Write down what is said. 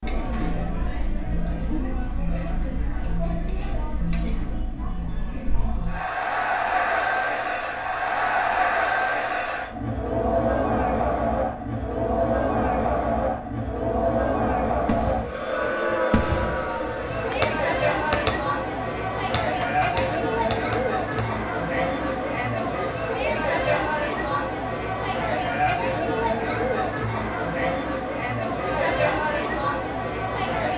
(no speech)